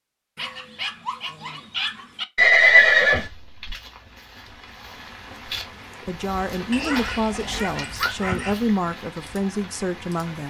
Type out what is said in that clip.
A jar and even the closet shelves, showing every mark of a frenzied search among them.